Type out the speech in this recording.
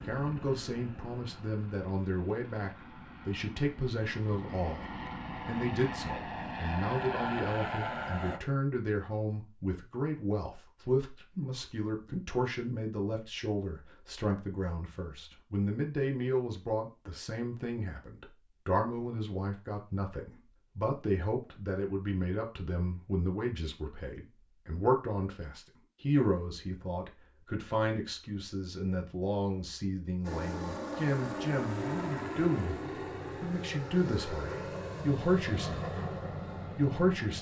Karam Gosain promised them that on their way back they should take possession of all, and they did so, and mounted on the elephant and returned to their home with great wealth. Swift muscular contortion made the left shoulder strike the ground first. When the midday meal was brought, the same thing happened. Dharmu and his wife got nothing, but they hoped that it would be made up to them when the wages were paid, and worked on fasting. Heroes, he thought, could find excuses in that long, seething lane. Jim, what are you doing? What makes you do this way? You'll hurt yourself.